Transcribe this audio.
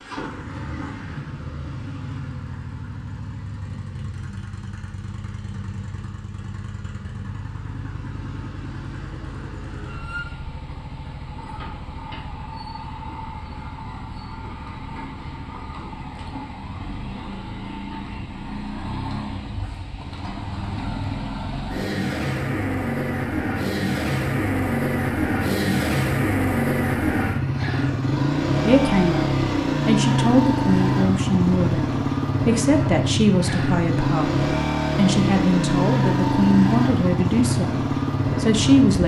Told the queen all she knew of it, except that she was to play a part, and she had been told that the queen wanted her to do so, so she was left